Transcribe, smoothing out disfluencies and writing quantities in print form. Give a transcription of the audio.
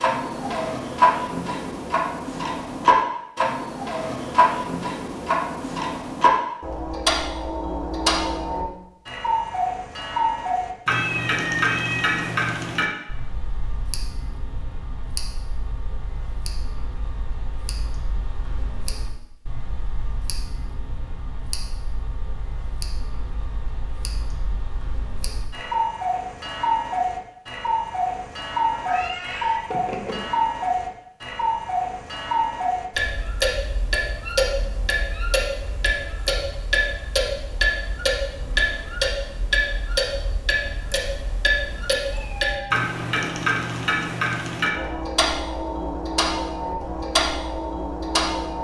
(no speech)